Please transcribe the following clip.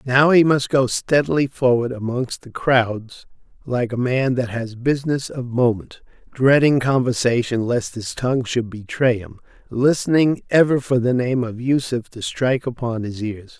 Now he must go steadily forward amongst the crowds, like a man that has business of moment, dreading conversation lest his tongue should betray him, listening ever for the name of Yusuf to strike upon his ears.